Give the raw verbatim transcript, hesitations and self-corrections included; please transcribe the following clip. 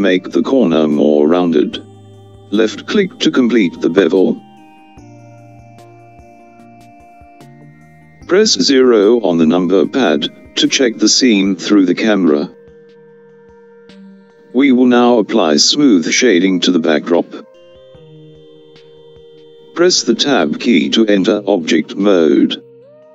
Make the corner more rounded. Left click to complete the bevel. Press zero on the number pad to check the scene through the camera. We will now apply smooth shading to the backdrop. Press the Tab key to enter object mode.